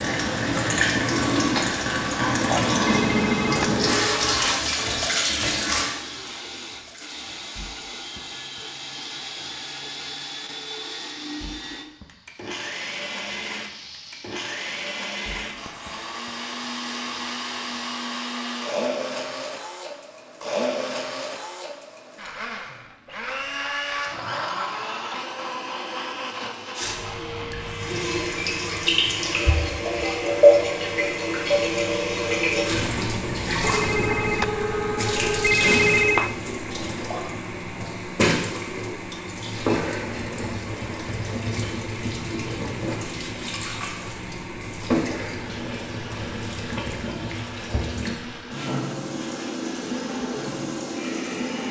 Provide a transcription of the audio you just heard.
(no speech)